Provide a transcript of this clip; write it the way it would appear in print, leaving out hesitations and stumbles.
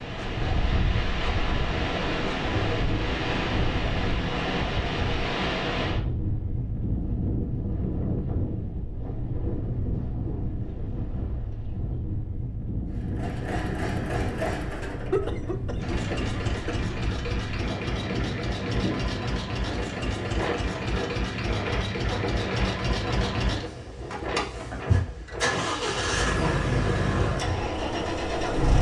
(no speech)